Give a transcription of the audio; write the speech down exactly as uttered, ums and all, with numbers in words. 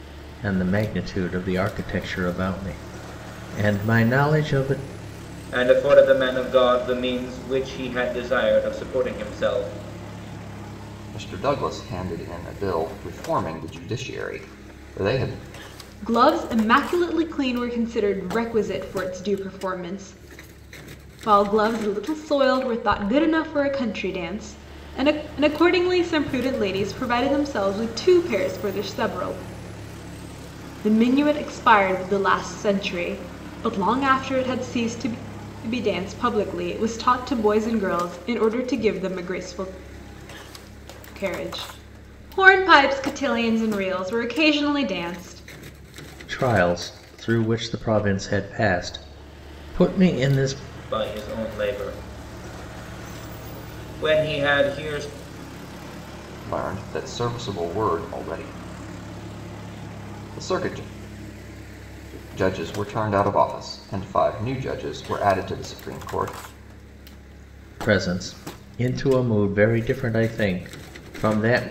and the magnitude of the architecture about me, and my knowledge of it, and afforded the man of God the means which he had desired of supporting himself. Mister Douglas handed in a bill reforming the judiciary, for they had... Gloves immaculately clean were considered requisite for its due performance, while gloves a little soiled were thought good enough for a country dance, and, and accordingly some prudent ladies provided themselves with two pairs for their stub-rope. The minuet expired with the last century, but long after it had ceased to be, to be danced publicly, it was taught to boys and girls in order to give them a graceful carriage. Hornpipes, cotillions, and reels were occasionally danced. Trials, through which the province had passed, put me in this by his own labor. When he had here learned that serviceable word already, the circuit judges were turned out of office, and five new judges were added to the Supreme Court. Presence, into a mood very different, I think, from that